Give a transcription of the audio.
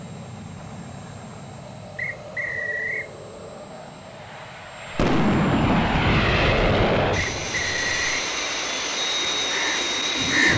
(no speech)